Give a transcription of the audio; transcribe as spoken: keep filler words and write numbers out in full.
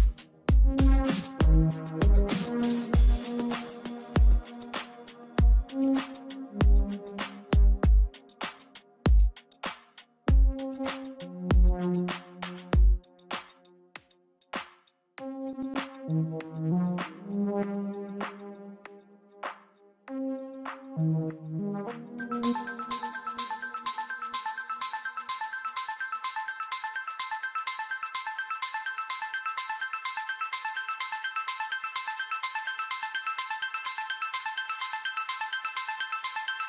(no speech)